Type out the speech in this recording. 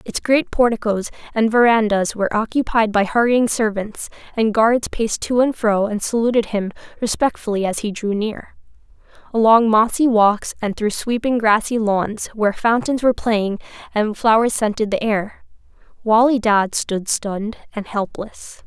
Its great porticos and verandas were occupied by hurrying servants, and guards paced to and fro and saluted him respectfully as he drew near. Along mossy walks and through sweeping grassy lawns, where fountains were playing and flowers scented the air, Wali Dad stood stunned and helpless.